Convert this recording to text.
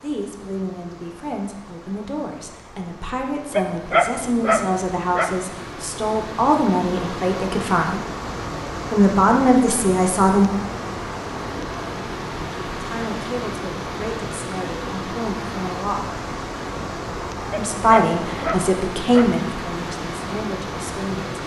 These, believing them to be friends, opened the doors, and the pirates, suddenly possessing themselves of the houses, stole all the money and plate they could find. From the bottom of the sea, I saw them tying a cable to a great dexterity and pulling it from aloft. Fighting, as it became men of courage, they surrendered to the Spaniards,